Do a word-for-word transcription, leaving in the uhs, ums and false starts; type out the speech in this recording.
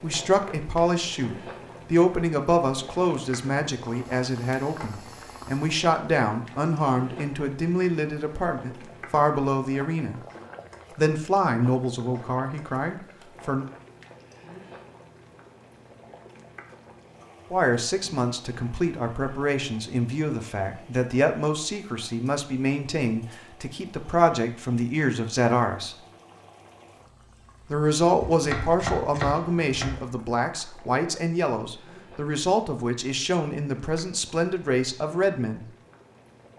We struck a polished chute. The opening above us closed as magically as it had opened, and we shot down, unharmed, into a dimly lighted apartment far below the arena. "Then fly, nobles of Okar," he cried, "for require six months to complete our preparations in view of the fact that the utmost secrecy must be maintained to keep the project from the ears of Zadaris." The result was a partial amalgamation of the blacks, whites, and yellows, the result of which is shown in the present splendid race of red men.